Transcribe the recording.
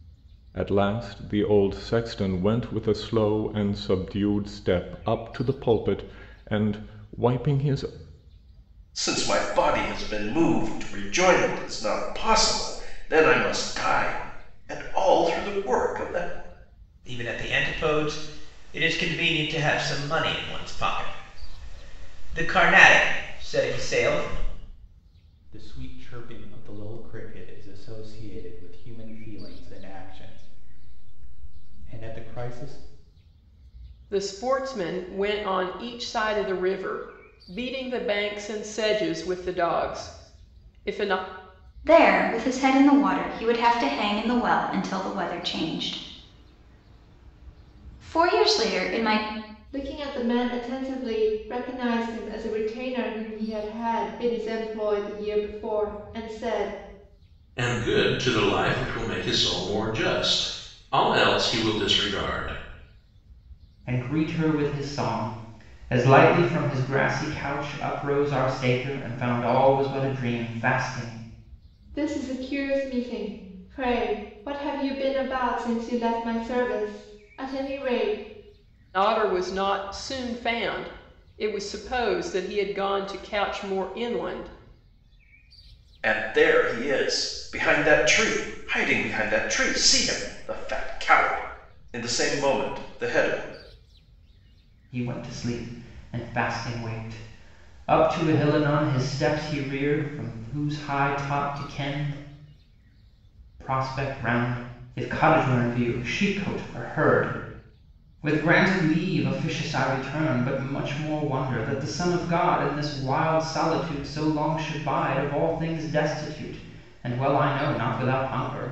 At last the old sexton went with a slow and subdued step up to the pulpit, and, wiping his... "Since my body has been moved to rejoin it is not possible, then I must die, and all through the work of that..." Even at the antipodes, it is convenient to have some money in one's pocket. The Carnatic, setting sail... The sweet chirping of the little cricket is associated with human feelings and actions. And at the crisis... The sportsmen went on each side of the river, beating the banks and sedges with the dogs. There, with his head in the water, he would have to hang in the well until the weather changed. 4 years later, in my... Looking at the man attentively, recognized him as a retainer whom he had in his employ the year before, and said, "And good to the life which will make his soul more just. All else he will disregard." And greet her with his song. As lightly from his grassy couch uprose our Saviour, and found all was but a dream, fasting. "This is a curious meeting. Pray, what have you been about since you left my service? At any rate..." Otter was not soon found. It was supposed that he had gone to couch more inland. "And there he is, behind that tree, hiding behind that tree. See him, the fat coward." In the same moment, the head of him. He went to sleep, and fasting waked. Up to a hill anon his steps he reared, from whose high top to ken the prospect round, his cottage were in view, sheepcote or herd. With granted leave officious I return, but much more wonder that the Son of God in this wild solitude so long should bide, of all things destitute, and well I know not without hunger.